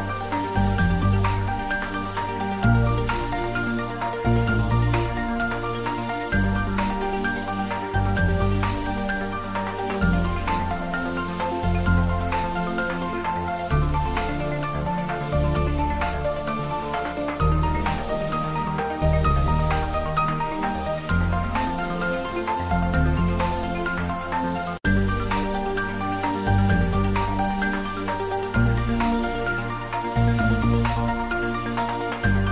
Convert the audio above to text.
(no speech)